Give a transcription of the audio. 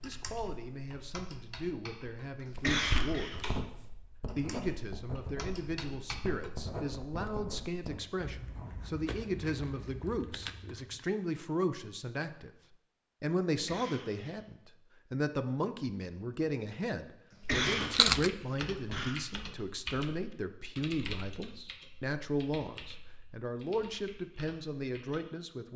This quality may have something to do with their having great swords. The egotism of their individual spirits is allowed scant expression, so the egotism of the groups is extremely ferocious and active. And when they saw that they hadn't, and that the monkey men were getting ahead, were they too great-minded and decent to exterminate their puny rivals? Natural laws, and our lordship depends on the adroitness with